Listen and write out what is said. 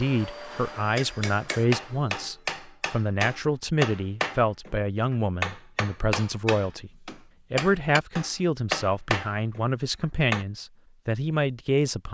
Indeed, her eyes were not raised once, from the natural timidity felt by a young woman in the presence of royalty. Edward half concealed himself behind one of his companions that he might gaze upon